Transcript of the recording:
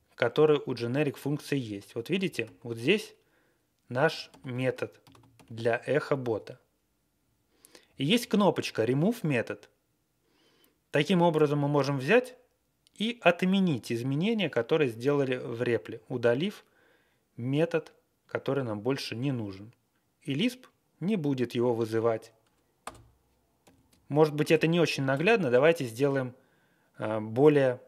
который у generic функции есть. Вот видите, вот здесь наш метод для эхо-бота. И есть кнопочка remove метод. Таким образом мы можем взять и отменить изменения, которые сделали в репле, удалив метод, который нам больше не нужен. И Lisp не будет его вызывать. Может быть, это не очень наглядно, давайте сделаем более